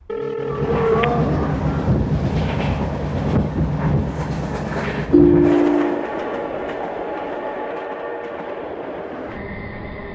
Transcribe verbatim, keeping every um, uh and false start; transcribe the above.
(no speech)